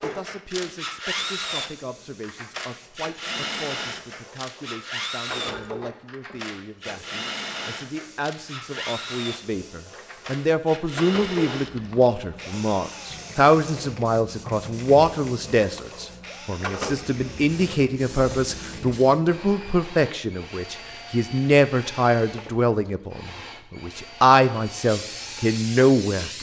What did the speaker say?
Thus appears the spectroscopic observations are quite accordant with the calculations founded on the molecular theory of gases as to the absence of aqueous vapor, and therefore presumably of liquid water, from Mars, thousands of miles across waterless deserts, forming a system and indicating a purpose the wonderful perfection of which he is never tired of dwelling upon, but which I myself can nowhere